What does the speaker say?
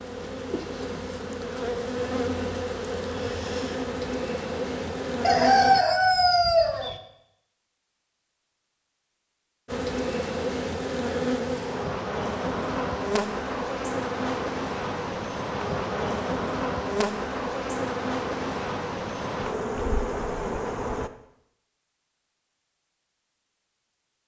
(no speech)